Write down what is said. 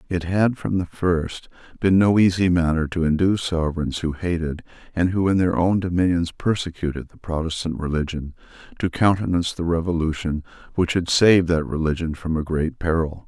It had from the first been no easy matter to induce sovereigns who hated, and who in their own dominions persecuted the Protestant religion, to countenance the revolution which had saved that religion from a great peril.